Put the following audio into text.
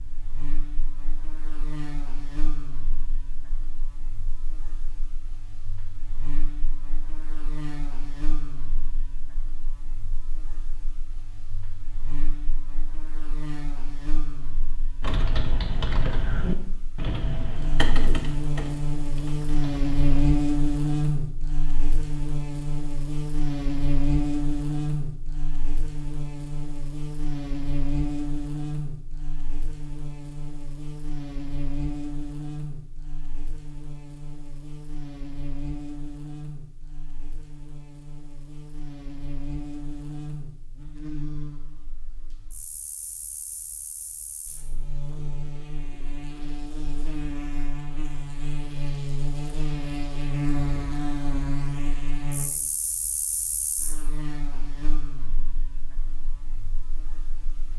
(no speech)